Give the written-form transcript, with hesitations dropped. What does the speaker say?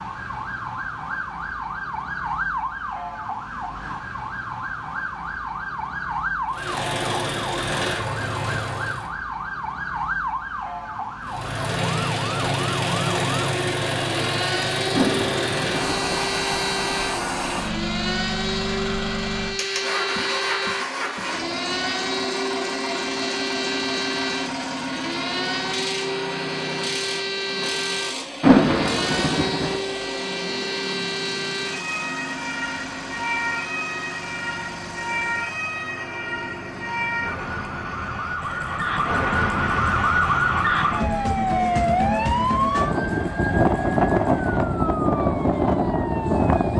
(no speech)